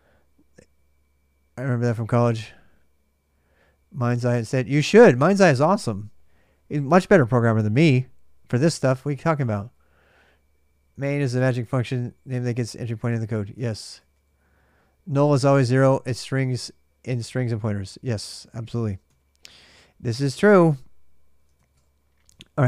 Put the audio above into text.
I remember that from college. Mind's Eye said, you should. Mind's Eye is awesome. He's a much better programmer than me for this stuff. What are you talking about? Main is the magic function name that gets entry point in the code. Yes. Null is always 0. It's strings in strings and pointers. Yes, absolutely. This is true.